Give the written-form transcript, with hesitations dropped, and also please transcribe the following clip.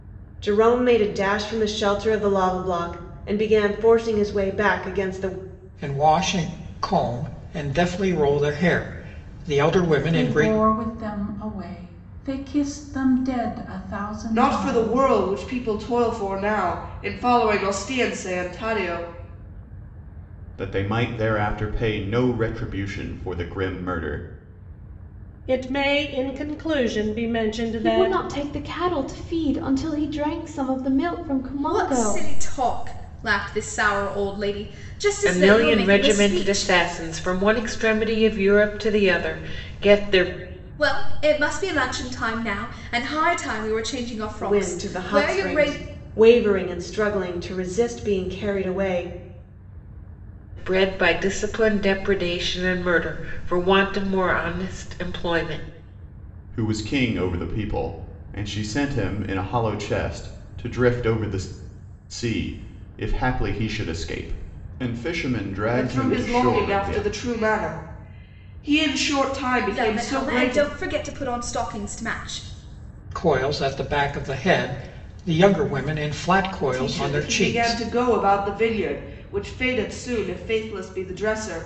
Jerome made a dash from the shelter of the lava block and began forcing his way back against the... And wash and comb and deftly roll their hair. The elder women in great... They bore with them away. They kissed them dead 1,000 Not times. For the world which people toil for now, in following Ostiense and Taddeo. That they might thereafter pay no retribution for the grim murder. It may, in conclusion, be mentioned that... He would not take the cattle to feed until he drank some of the milk from Kumongo. What silly talk, laughed this sour old lady. Just as 1,000,000 regimented assassins from one extremity of Europe to the other get their... Well, it must be election time now, and high time we were changing our frocks. Wind to the hot springs, wavering and struggling to resist being carried away. Bred by discipline, depredation, and murder, for want of more honest employment. Who was king over the people, and she sent him in a hollow chest to drift over the sea, if haply he should escape. And fishermen dragged him his longing after the true manner. He in short time became so great. And don't forget to put on stockings to match. Coils at the back of the head, the younger women in flat coils on their cheeks. He began to go about the vineyard, which fadeth soon if faithless be the dresser.